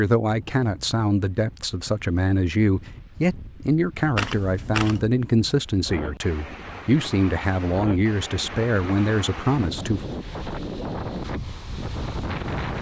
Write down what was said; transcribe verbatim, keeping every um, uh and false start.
though I cannot sound the depths of such a man as you, yet in your character I found an inconsistency or two. You seem to have long years to spare when there's a promise to